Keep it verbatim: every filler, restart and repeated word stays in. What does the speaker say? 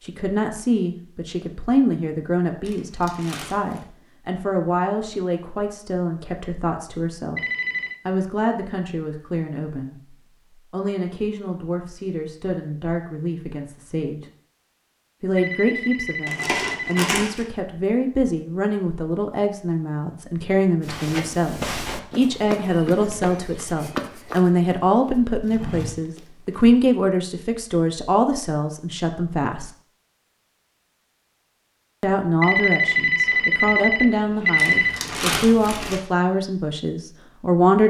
She could not see, but she could plainly hear the grown-up bees talking outside, and for a while she lay quite still and kept her thoughts to herself. I was glad the country was clear and open. Only an occasional dwarf cedar stood in dark relief against the sage. We laid great heaps of them, and the bees were kept very busy running with the little eggs in their mouths and carrying them into the new cells. Each egg had a little cell to itself, and when they had all been put in their places, the queen gave orders to fix doors to all the cells and shut them fast. Out in all directions, they crawled up and down the hive, they flew off to the flowers and bushes, or wandered